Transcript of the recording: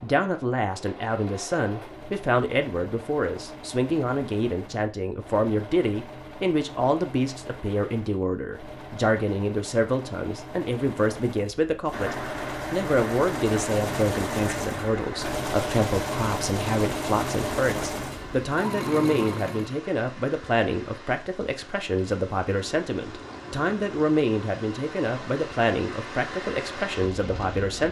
Down at last and out in the sun, we found Edward before us, swinging on a gate and chanting a farmyard ditty in which all the beasts appear in due order, jargoning into several tongues, and every verse begins with the couplet. Never a word did he say of broken fences and hurdles, of trampled crops and harried flocks and herds. The time that remained had been taken up by the planning of practical expressions of the popular sentiment.